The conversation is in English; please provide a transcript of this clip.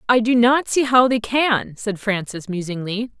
I do not see how they can, said Frances musingly.